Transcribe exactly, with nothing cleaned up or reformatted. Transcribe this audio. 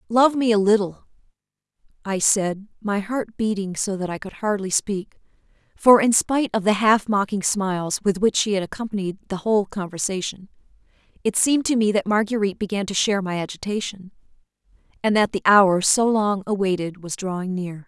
Love me a little, I said, my heart beating so that I could hardly speak. For in spite of the half-mocking smiles with which she had accompanied the whole conversation, it seemed to me that Marguerite began to share my agitation, and that the hour so long awaited was drawing near.